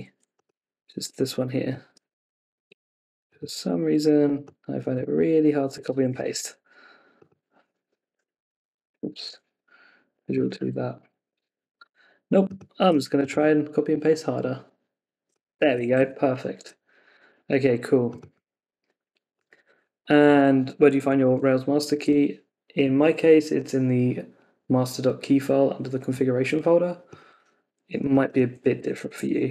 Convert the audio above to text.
just this one here. For some reason, I find it really hard to copy and paste. Oops, Visual delete that. Nope, I'm just going to try and copy and paste harder. There we go, perfect. Okay, cool. And where do you find your Rails master key? In my case, it's in the master.key file under the configuration folder. It might be a bit different for you.